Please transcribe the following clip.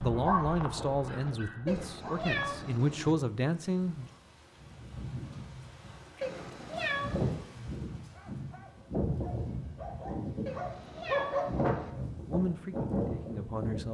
The long line of stalls ends with booths or tents, in which shows of dancing, woman frequently taking upon herself